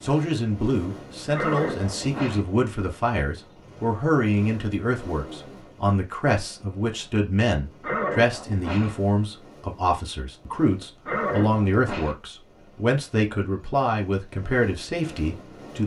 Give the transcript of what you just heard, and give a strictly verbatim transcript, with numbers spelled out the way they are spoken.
Soldiers in blue, sentinels and seekers of wood for the fires, were hurrying into the earthworks, on the crests of which stood men, dressed in the uniforms of officers, recruits, along the earthworks, whence they could reply with comparative safety